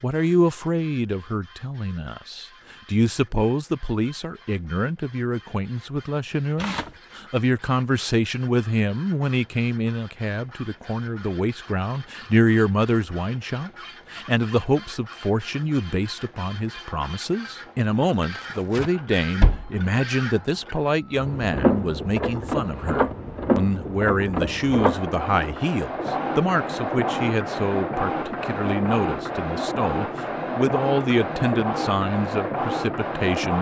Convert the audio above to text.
What are you afraid of her telling us? Do you suppose the police are ignorant of your acquaintance with Lacheneur? Of your conversation with him when he came in a cab to the corner of the waste ground near your mother's wine shop? And of the hopes of fortune you based upon his promises?" In a moment the worthy dame imagined that this polite young man was making fun of her, wearing the shoes with the high heels, the marks of which he had so particularly noticed in the snow, with all the attendant signs of precipitation